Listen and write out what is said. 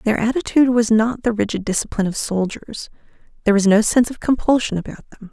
Their attitude was not the rigid discipline of soldiers. There was no sense of compulsion about them.